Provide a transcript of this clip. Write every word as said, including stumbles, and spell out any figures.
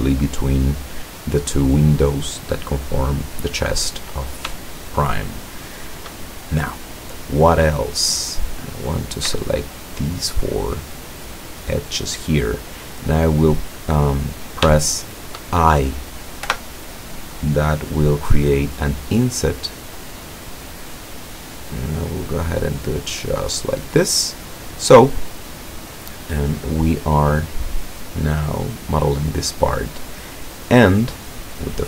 between the two windows that conform the chest of prime. Now, what else? I want to select these four edges here, and I will um, press I. That will create an inset, and I will go ahead and do it just like this. So, and we are now modeling this part, and with the